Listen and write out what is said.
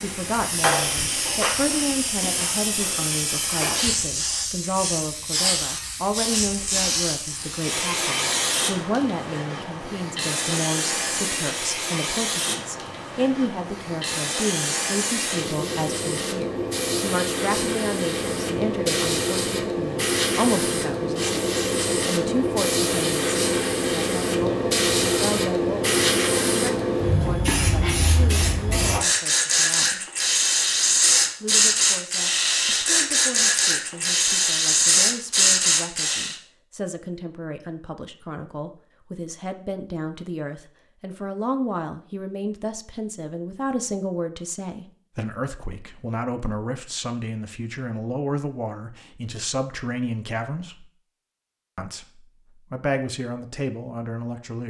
He forgot moreover that Ferdinand's head at the head of his army beside Peter, Gonzalo of Cordova, already known throughout Europe as the Great Captain, who had won that name in campaigns against the Moors, the Turks, and the Portuguese, and who had the character of being as close and stable as to appear. He marched rapidly on Naples and entered it on the 14th of May, almost without resistance, and the two forts defending the city, Constantinople and Belgrade, one to the left of the other Ludovic Sforza stood before his troops and his people like the very spirit of lethargy, says a contemporary unpublished chronicle, with his head bent down to the earth, and for a long while he remained thus pensive and without a single word to say. That an earthquake will not open a rift some day in the future and lower the water into subterranean caverns? My bag was here on the table under an electrolier.